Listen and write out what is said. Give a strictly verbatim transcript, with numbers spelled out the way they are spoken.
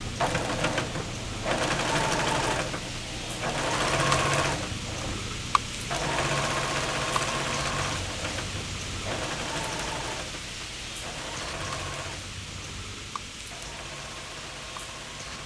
(no speech)